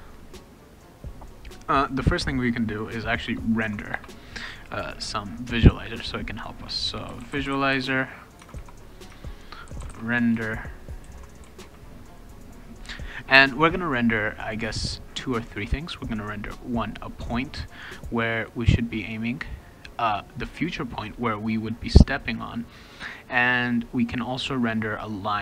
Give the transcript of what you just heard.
The first thing we can do is actually render some visualizer so it can help us. So visualizer, render, and we're going to render, I guess, 2 or 3 things. We're going to render 1, a point where we should be aiming, the future point where we would be stepping on, and we can also render a line